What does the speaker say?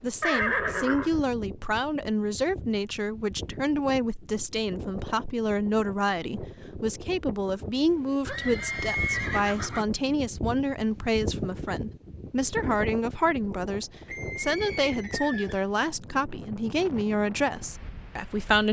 the same singularly proud and reserved nature which turned away with disdain from popular notoriety was capable of being moved to its depths by spontaneous wonder and praise from a friend. Mr. Harding of Harding Brothers said that they had sold you their last copy, and he gave me your address. We found